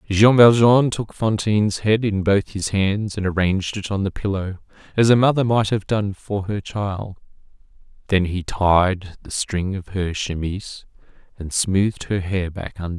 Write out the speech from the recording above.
Jean Valjean took Fantine's head in both his hands and arranged it on the pillow, as a mother might have done for her child. Then he tied the string of her chemise and smoothed her hair back under